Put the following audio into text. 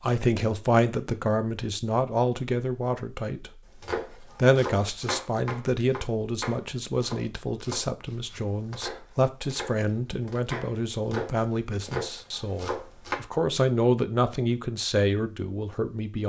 I think he'll find that the garment is not altogether watertight." Then Augustus, finding that he had told as much as was needful to Septimus Jones, left his friend and went about his own family business. "Of course I know that nothing you can say or do will hurt me beyond